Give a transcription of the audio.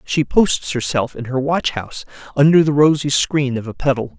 She posts herself in her watch house, under the rosy screen of a petal.